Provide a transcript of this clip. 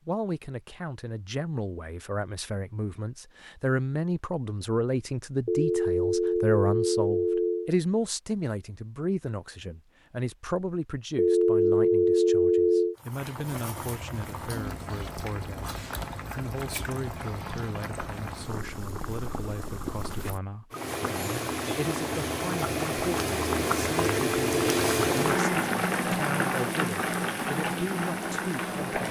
While we can account in a general way for atmospheric movements, there are many problems relating to the details that are unsolved. It is more stimulating to breathe than oxygen and is probably produced by lightning discharges. It might have been an unfortunate affair for a poor guy, and the whole story threw a clear light upon the social and political life of Costaguana. It is of the highest importance to see people in the village that it do not tweak